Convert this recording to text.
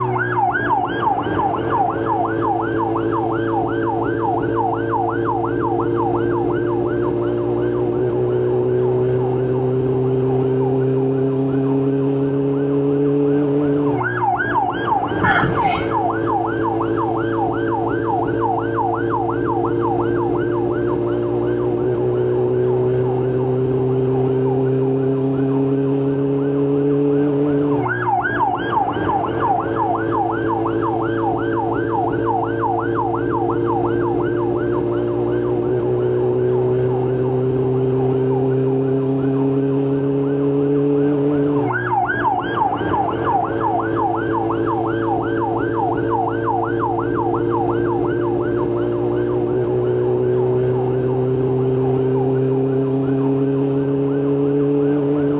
(no speech)